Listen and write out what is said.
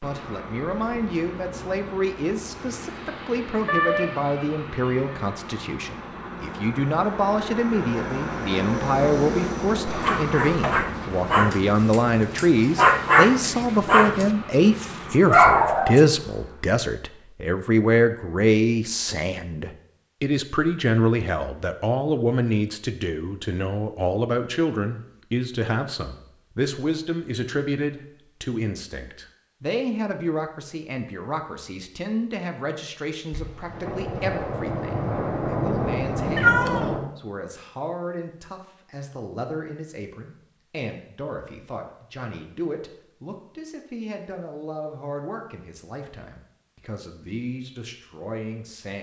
But let me remind you that slavery is specifically prohibited by the Imperial Constitution. If you do not abolish it immediately, the Empire will be forced to intervene. Walking beyond the line of trees, they saw before them a fearful, dismal desert. Everywhere gray sand. It is pretty generally held that all a woman needs to do to know all about children is to have some. This wisdom is attributed to instinct. They had a bureaucracy, and bureaucracies tend to have registrations of practically everything. The little man's hands were as hard and tough as the leather in his apron. Aunt Dorothy thought Johnny Dooit looked as if he had done a lot of hard work in his lifetime because of these destroying sand.